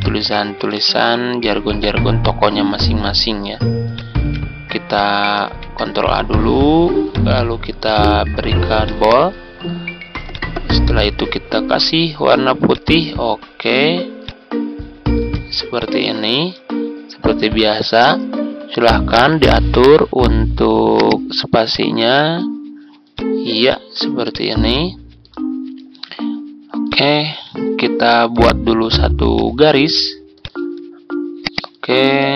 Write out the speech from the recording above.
tulisan-tulisan, jargon-jargon tokonya masing-masing ya. Kita Ctrl A dulu, lalu kita berikan bold. Setelah itu kita kasih warna putih. Oke, seperti ini. Seperti biasa, silahkan diatur untuk spasinya. Iya, seperti ini. Oke, kita buat dulu satu garis. Oke.